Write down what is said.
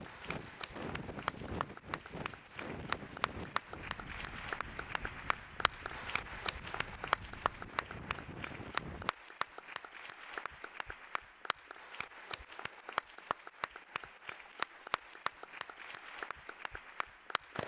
(no speech)